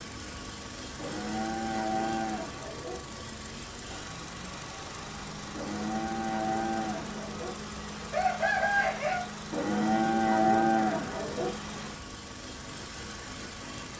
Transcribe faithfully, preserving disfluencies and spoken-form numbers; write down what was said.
(no speech)